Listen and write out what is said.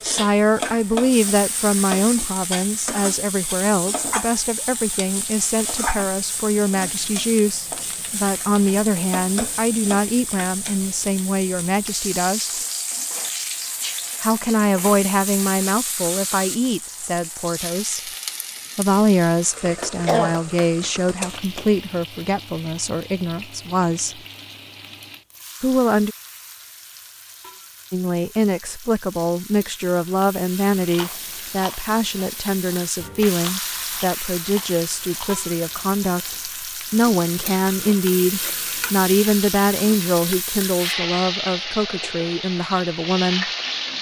Sire, I believe that from my own province, as everywhere else, the best of everything is sent to Paris for your Majesty's use. But on the other hand, I do not eat lamb in the same way your Majesty does. How can I avoid having my mouth full if I eat? Said Porthos. La Valliere's fixed and wild gaze showed how complete her forgetfulness or ignorance was. Who will understand the inexplicable mixture of love and vanity, that passionate tenderness of feeling, that prodigious duplicity of conduct? No one can, indeed, not even the bad angel who kindles the love of coquetry in the heart of a woman.